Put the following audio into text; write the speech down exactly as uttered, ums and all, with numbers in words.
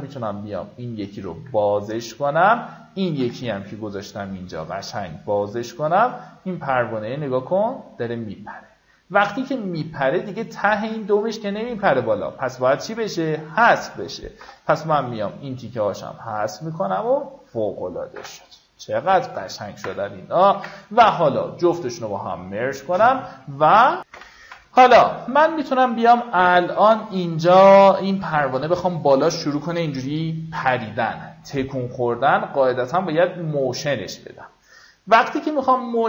میتونم بیام این یکی رو بازش کنم، این یکی هم که گذاشتم اینجا قشنگ بازش کنم، این پروانه نگاه کن داره میپره. وقتی که میپره دیگه ته این دومش که نمیپره بالا، پس باید چی بشه؟ حذف بشه. پس من میام این تیکه هاشم حذف میکنم و فوق العاده شد. چقدر قشنگ شدن اینا. و حالا جفتشون رو با هم مرج کنم و حالا من میتونم بیام الان اینجا این پروانه بخوام بالا شروع کنه اینجوری پریدن، تکون خوردن، قاعدتا باید موشنش بدم. وقتی که میخوام